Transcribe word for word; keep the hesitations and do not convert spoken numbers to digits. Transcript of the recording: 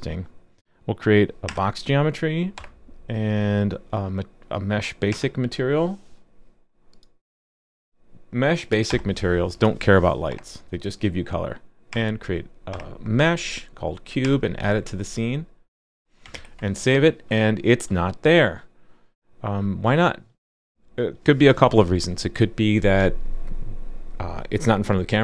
We'll create a box geometry and a, a mesh basic material. Mesh basic materials don't care about lights. They just give you color. And create a mesh called cube and add it to the scene and save it, and it's not there. Um, why not? It could be a couple of reasons. It could be that uh, it's not in front of the camera.